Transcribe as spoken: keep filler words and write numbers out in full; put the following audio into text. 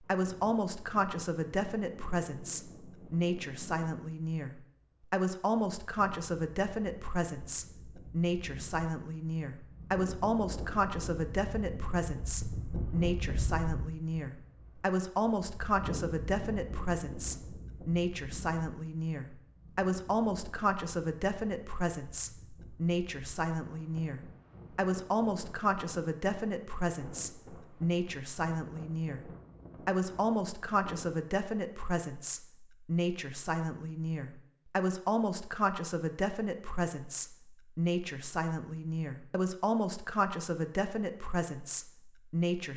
I was almost conscious of a definite presence, nature silently near. I was almost conscious of a definite presence, nature silently near. I was almost conscious of a definite presence, nature silently near. I was almost conscious of a definite presence, nature silently near. I was almost conscious of a definite presence, nature silently near. I was almost conscious of a definite presence, nature silently near. I was almost conscious of a definite presence, nature silently near. I was almost conscious of a definite presence, nature silently near. I was almost conscious of a definite presence, nature